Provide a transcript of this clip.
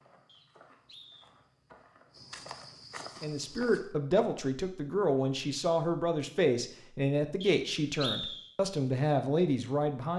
And the spirit of deviltry took the girl when she saw her brother's face, and at the gate she turned. Accustomed to have ladies ride behind